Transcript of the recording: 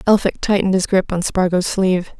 Elphick tightened his grip on Spargo's sleeve.